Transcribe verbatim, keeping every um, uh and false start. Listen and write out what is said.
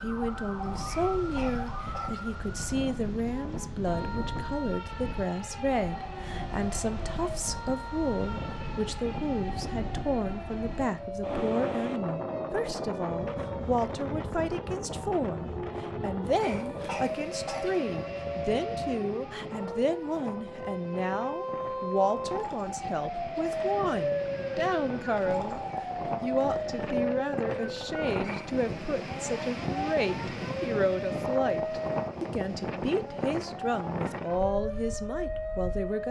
He went only so near that he could see the ram's blood which colored the grass red, and some tufts of wool which the wolves had torn from the back of the poor animal. First of all, Walter would fight against four, and then against three, then two, and then one, and now Walter wants help with one. Down, Carl! You ought to be rather ashamed to have put such a great hero to flight. He began to beat his drum with all his might while they were